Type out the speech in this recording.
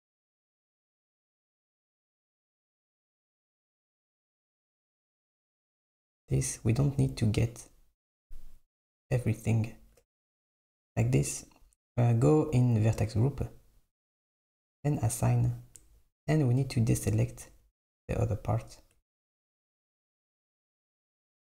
This, we don't need to get everything like this. Go in vertex group and assign, and we need to deselect the other part.